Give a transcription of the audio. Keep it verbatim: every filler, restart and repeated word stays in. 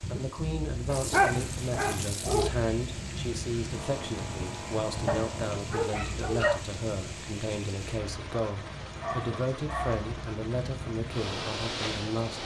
And the Queen advanced to meet the messenger, whose hand she seized affectionately, whilst he knelt down and presented a letter to her, contained in a case of gold, a devoted friend, and a letter from the King on her kingdom master.